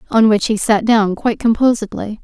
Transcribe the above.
on which he sat down quite composedly.